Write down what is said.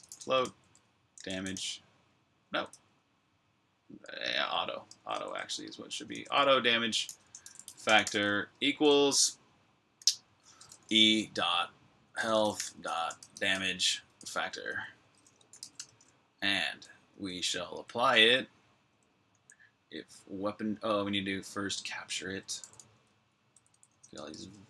Float, damage, no. Auto actually is what it should be. Auto damage factor equals E dot health dot damage factor. And we shall apply it. If weapon, oh, we need to first capture it. Get all these